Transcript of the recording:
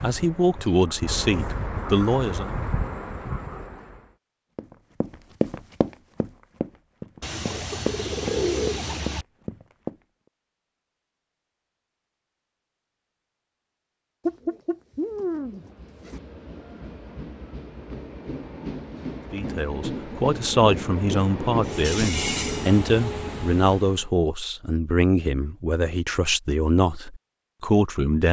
As he walked towards his seat, the lawyers details, quite aside from his own part therein. Enter Rinaldo's horse, and bring him, whether he trust thee or not. Courtroom down.